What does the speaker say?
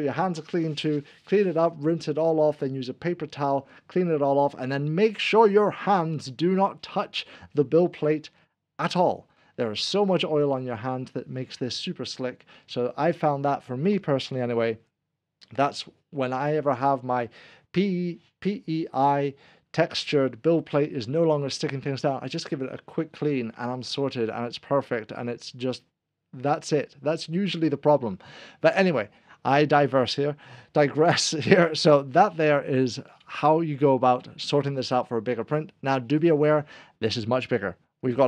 Your hands are clean too. Clean it up, rinse it all off, then use a paper towel, clean it all off, and then make sure your hands do not touch the build plate at all. There is so much oil on your hand that makes this super slick. So I found that, for me personally anyway, that's when I ever have my PEI textured build plate is no longer sticking things down, I just give it a quick clean and I'm sorted and it's perfect, and it's just, that's it. That's usually the problem. But anyway, I digress here. So that there is how you go about sorting this out for a bigger print. Now do be aware, this is much bigger. We've got